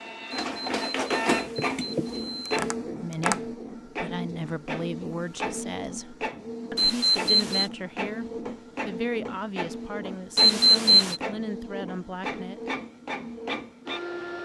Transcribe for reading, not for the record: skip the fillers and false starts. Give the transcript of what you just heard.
But I never believe a word she says. A piece that didn't match her hair, the very obvious parting that seemed sewn in with linen thread on black net.